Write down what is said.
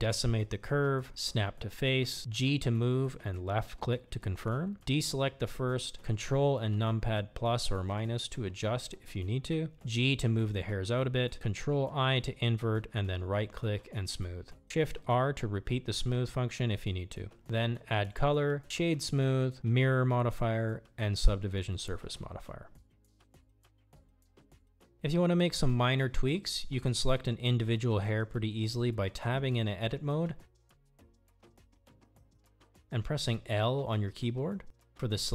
decimate the curve, snap to face, G to move, and left click to confirm. Deselect the first, Control and numpad plus or minus to adjust if you need to. G to move the hairs out a bit, Control I to invert, and then right click and smooth. Shift R to repeat the smooth function if you need to. Then add color, shade smooth, mirror modifier, and subdivision surface modifier. If you want to make some minor tweaks, you can select an individual hair pretty easily by tabbing in edit mode and pressing L on your keyboard. For the